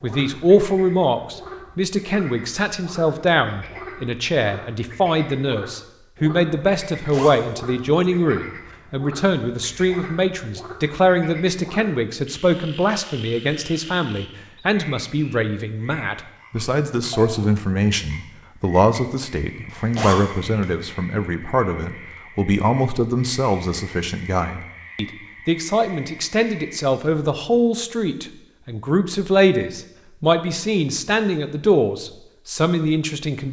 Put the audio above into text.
With these awful remarks, Mr. Kenwigs sat himself down in a chair and defied the nurse, who made the best of her way into the adjoining room and returned with a stream of matrons declaring that Mr. Kenwigs had spoken blasphemy against his family and must be raving mad. Besides this source of information, the laws of the state, framed by representatives from every part of it, will be almost of themselves a sufficient guide. The excitement extended itself over the whole street, and groups of ladies might be seen standing at the doors, some in the interesting condition